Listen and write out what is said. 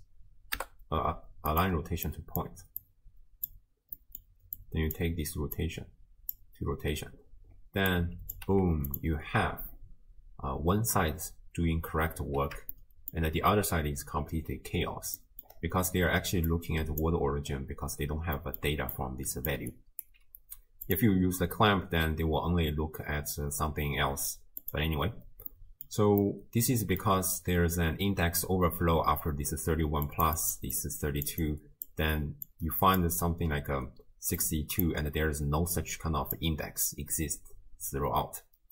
align rotation to point. Then you take this rotation to rotation. Then boom, you have one side doing correct work, and the other side is completely chaos, because they are actually looking at the world origin because they don't have data from this value. If you use the clamp, then they will only look at something else. But anyway, so this is because there's an index overflow after this 31 plus this 32. Then you find something like 62, and there is no such kind of index exists throughout.